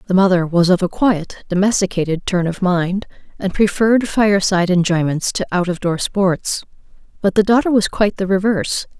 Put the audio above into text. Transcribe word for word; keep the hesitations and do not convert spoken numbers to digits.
The mother was of a quiet, domesticated turn of mind, and preferred fireside enjoyments to out-of-door sports. But the daughter was quite the reverse,